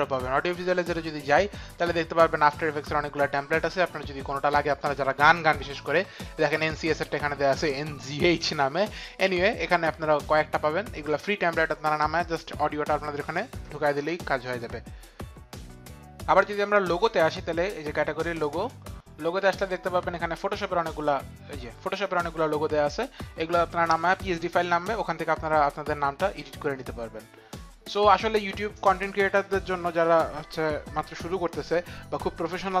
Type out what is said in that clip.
পাবেন। অডিও ভিজুয়ালাইজারে যদি যাই তাহলে দেখতে পারবেন আফটার এফেক্টসের অনেকগুলো টেমপ্লেট আছে। আপনার যদি কোনোটা লাগে, আপনারা যারা গান বিশেষ করে দেখেন NCS এরটা এখানে দেওয়া আছে NGH নামে। এনিওয়ে এখানে আপনারা কয়েকটা পাবেন, এগুলো ফ্রি টেমপ্লেট, আপনারা নামায় জাস্ট অডিওটা আপনাদের এখানে ঢুকাই দিলেই কাজ হয়ে যাবে। আবার যদি আমরা লোগোতে আসি তাহলে এই যে ক্যাটাগরি লোগোতে আসলে দেখতে পাবেন এখানে ফটোশপের অনেকগুলো লোগো দেওয়া আছে। এগুলো আপনারা নামায় PSD ফাইল নামবে, ওখান থেকে আপনারা আপনাদের নামটা এডিট করে নিতে পারবেন। সো আসলে ইউটিউব কন্টেন্ট ক্রিয়েটারদের জন্য যারা হচ্ছে মাত্র শুরু করতেছে বা খুব প্রফেশনাল